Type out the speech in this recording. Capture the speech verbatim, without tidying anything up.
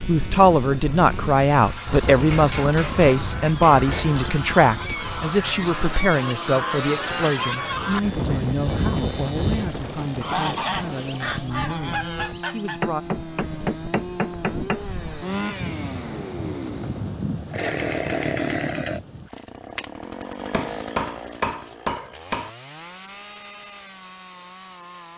Ruth Tolliver did not cry out, but every muscle in her face and body seemed to contract, as if she were preparing herself for the explosion. I don't know how or where to find a place better than that room. He was brought...